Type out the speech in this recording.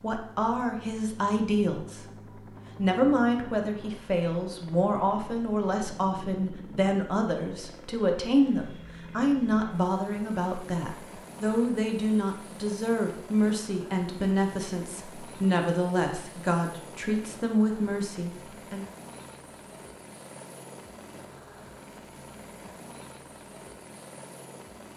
What are his ideals? Never mind whether he fails more often or less often than others to attain them. I am not bothering about that. Though they do not deserve mercy and beneficence, nevertheless, God treats them with mercy and